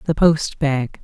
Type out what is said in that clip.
The post bag.